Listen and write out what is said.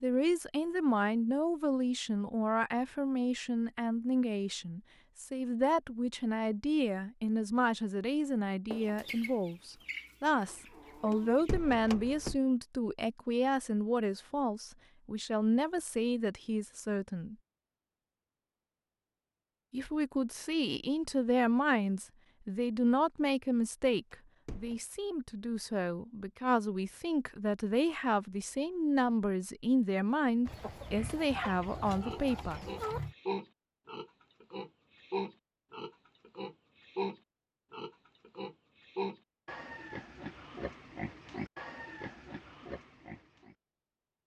There is in the mind no volition or affirmation and negation, save that which an idea, inasmuch as it is an idea, involves. Thus, although the man be assumed to acquiesce in what is false, we shall never say that he is certain. If we could see into their minds, they do not make a mistake. They seem to do so because we think that they have the same numbers in their mind as they have on the paper.